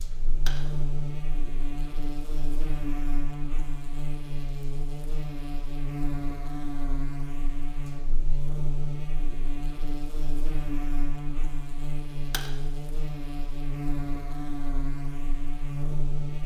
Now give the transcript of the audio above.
(no speech)